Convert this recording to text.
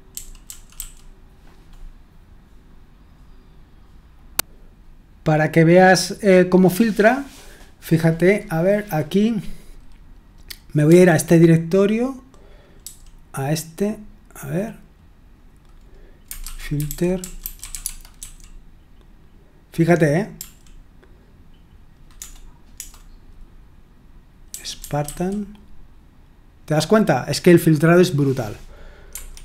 Para que veas cómo filtra, fíjate, a ver, aquí me voy a ir a este directorio, a este, a ver, filter, fíjate, Spartan, ¿te das cuenta? Es que el filtrado es brutal.